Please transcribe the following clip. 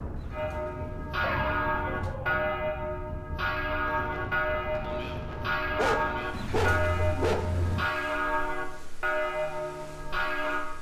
(no speech)